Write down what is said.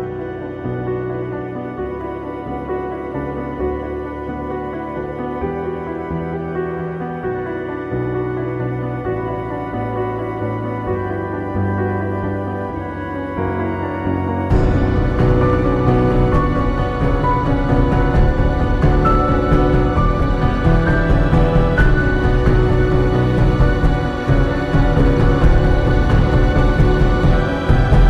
(no speech)